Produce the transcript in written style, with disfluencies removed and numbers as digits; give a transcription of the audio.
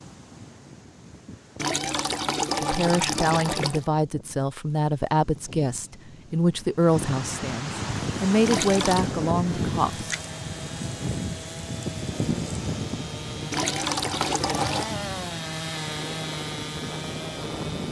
Parish Dallington divides itself from that of Abbott's Guest, in which the Earl's house stands, and made his way back along the Cox.